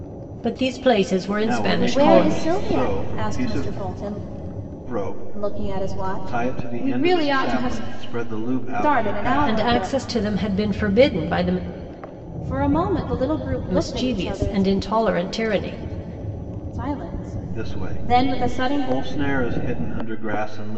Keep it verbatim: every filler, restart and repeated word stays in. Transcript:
But these places were in now, Spanish colonies. Where is Sylvia? So, asked Mister Fulton. Rope. Looking at his watch. Tie it to the we end really of the ought to have spread the loop out. Started an hour and ago. Access to them had been forbidden by the For a moment, the little group mischievous and intolerant tyranny. Silence. This way. Then, with a sudden whole snare is hidden under grass and